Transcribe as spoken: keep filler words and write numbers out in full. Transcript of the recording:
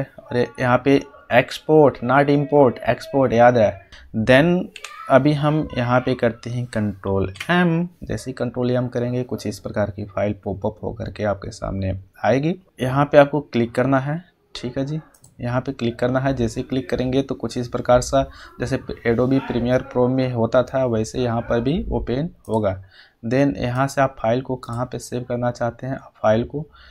और यहाँ पे एक्सपोर्ट नॉट इम्पोर्ट, एक्सपोर्ट याद है। देन अभी हम यहाँ पे करते हैं कंट्रोल एम। जैसे ही कंट्रोल एम करेंगे कुछ इस प्रकार की फाइल पॉपअप होकर के आपके सामने आएगी। यहाँ पे आपको क्लिक करना है, ठीक है जी, यहाँ पे क्लिक करना है। जैसे क्लिक करेंगे तो कुछ इस प्रकार सा जैसे एडोबी प्रीमियर प्रो में होता था वैसे यहाँ पर भी ओपन होगा। देन यहाँ से आप फाइल को कहाँ पे सेव करना चाहते हैं, आप फाइल को